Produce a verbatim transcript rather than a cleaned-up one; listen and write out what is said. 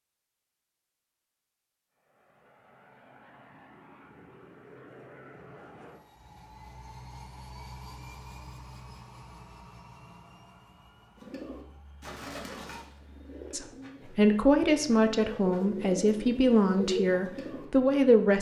And quite as much at home as if he belonged here, the way the rest